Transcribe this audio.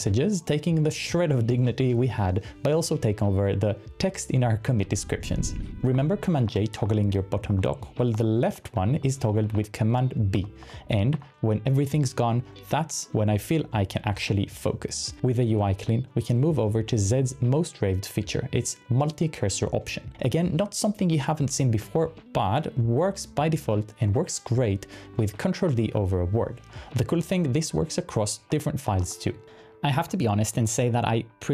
messages, taking the shred of dignity we had by also taking over the text in our commit descriptions. Remember Command J toggling your bottom dock? Well, the left one is toggled with Command B, and when everything's gone, that's when I feel I can actually focus. With the UI clean, we can move over to Zed's most raved feature, its multi-cursor option. Again, not something you haven't seen before, but works by default and works great with Ctrl-D over a word. The cool thing, this works across different files too. I have to be honest and say that I